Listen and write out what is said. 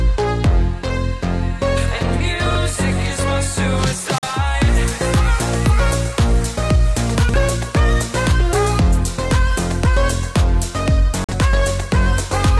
(no speech)